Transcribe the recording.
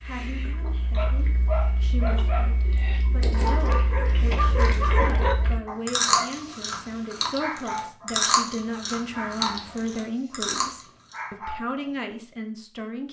Hadn't she whispered, but no, what she said by way of answer sounded so cross that she did not venture on further inquiries. Pounding ice and stirring